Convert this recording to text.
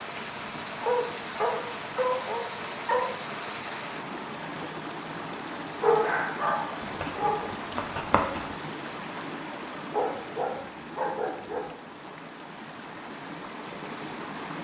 (no speech)